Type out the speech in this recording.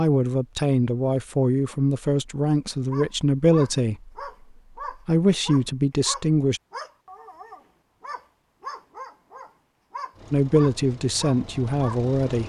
I would have obtained a wife for you from the first ranks of the rich nobility. I wish you to be distinguished. Nobility of descent you have already.